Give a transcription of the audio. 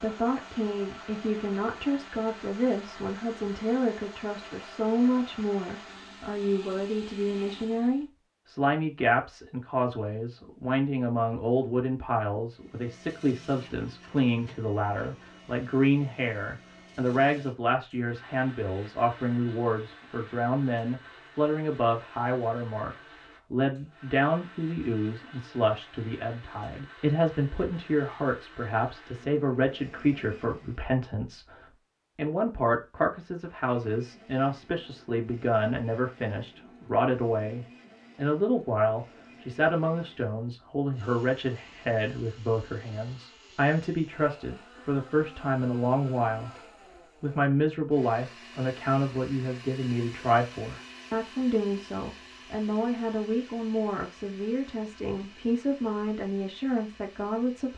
The thought came, if you cannot trust God for this, when Hudson Taylor could trust for so much more, are you worthy to be a missionary? Slimy gaps and causeways, winding among old wooden piles, with a sickly substance clinging to the latter, like green hair, and the rags of last year's handbills offering rewards for drowned men fluttering above high water mark, led down through the ooze and slush to the ebb tide. It has been put into your hearts, perhaps, to save a wretched creature for repentance. In one part, carcasses of houses, inauspiciously begun and never finished, rotted away. In a little while, she sat among the stones, holding her wretched head with both her hands. I am to be trusted, for the first time in a long while, with my miserable life, on account of what you have given me to try for. Far from doing so, and though I had a week or more of severe testing, peace of mind, and the assurance that God would supply